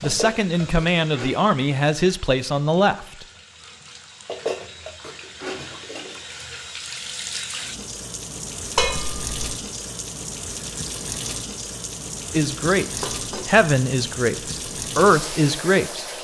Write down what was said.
The second in command of the army has his place on the left. Is great. Heaven is great. Earth is great.